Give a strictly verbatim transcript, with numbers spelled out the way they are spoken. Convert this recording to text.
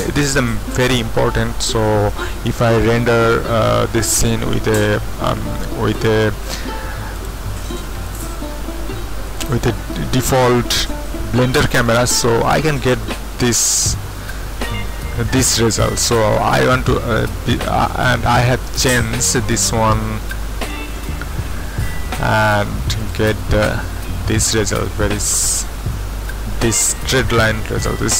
this is um, very important. So if I render uh, this scene with a um, with a with a default Blender camera, so I can get this this result. So I want to uh, be, uh, and I have changed this one and get uh, this result, where is this straight line result. This